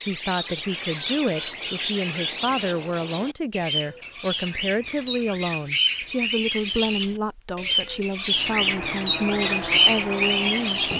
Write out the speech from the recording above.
He thought that he could do it if he and his father were alone together, or comparatively alone. She has a little Blenheim lapdog that she loves 1,000 times more than she ever will me.